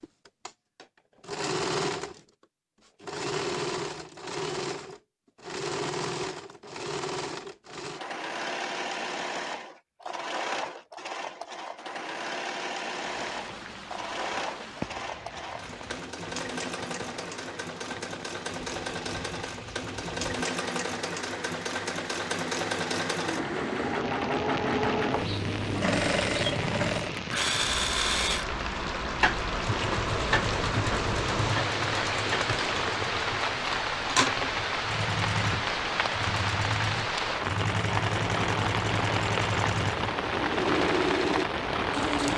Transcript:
(no speech)